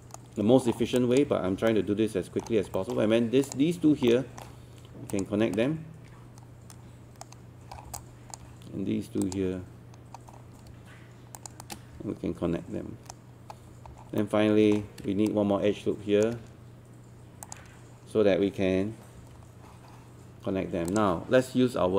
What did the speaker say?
the most efficient way, but I'm trying to do this as quickly as possible. And then these two here, you can connect them. And these two here, we can connect them. Then finally, we need one more edge loop here so that we can connect them. Now, let's use our